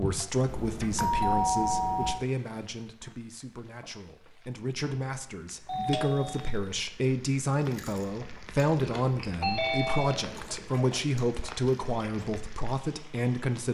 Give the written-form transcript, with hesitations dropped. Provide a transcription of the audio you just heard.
were struck with these appearances, which they imagined to be supernatural, and Richard Masters, vicar of the parish, a designing fellow, founded on them a project from which he hoped to acquire both profit and consideration.